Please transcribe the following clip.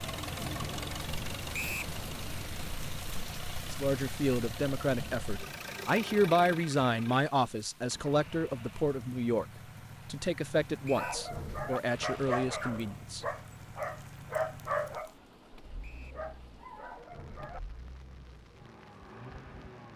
Larger field of democratic effort, I hereby resign my office as Collector of the Port of New York, to take effect at once, or at your earliest convenience.